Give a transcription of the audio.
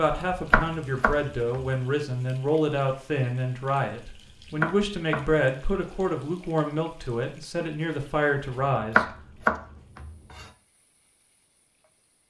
About ½ pound of your bread dough when risen, then roll it out thin and dry it. When you wish to make bread, put a quart of lukewarm milk to it and set it near the fire to rise.